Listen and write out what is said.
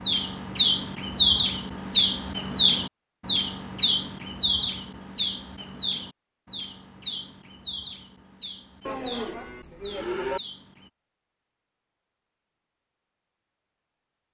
(no speech)